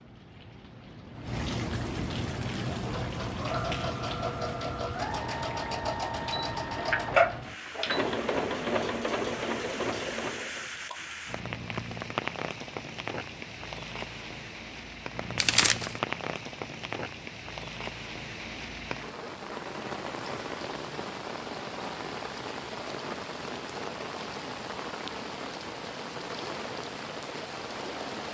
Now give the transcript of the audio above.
(no speech)